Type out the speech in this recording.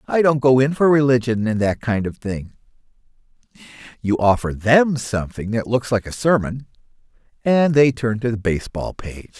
I don't go in for religion and that kind of thing. You offer them something that looks like a sermon, and they turn to the baseball page.